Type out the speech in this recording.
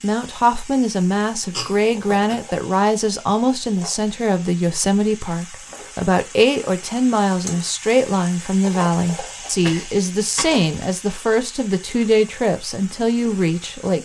Mount Hoffman is a mass of gray granite that rises almost in the center of the Yosemite Park, about 8 or 10 miles in a straight line from the valley. Is the same as the first of the 2-day trips until you reach Lake